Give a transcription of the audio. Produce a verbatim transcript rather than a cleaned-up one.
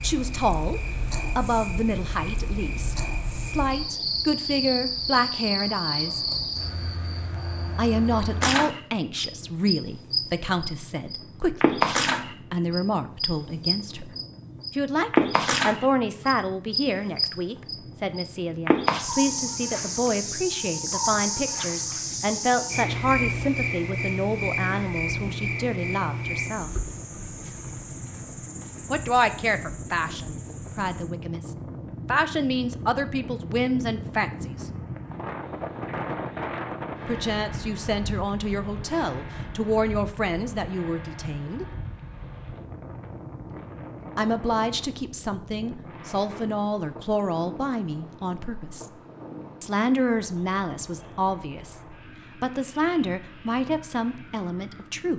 She was tall, above the middle height at least, slight, good figure, black hair and eyes. "I am not at all anxious, really," the Countess said, quickly, and the remark told against her. "If you would like it, and Thorny's saddle will be here next week," said Miss Celia, pleased to see that the boy appreciated the fine pictures and felt such hearty sympathy with the noble animals whom she dearly loved herself. "What do I care for fashion?" cried the Wickhamists. "Fashion means other people's whims and fancies." "Perchance you sent her on to your hotel to warn your friends that you were detained?" "I'm obliged to keep something, sulfonal or chloral, by me on purpose." Slanderer's malice was obvious, but the slander might have some element of truth.